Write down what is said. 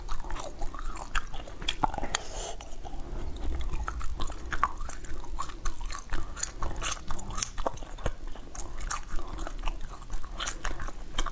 (no speech)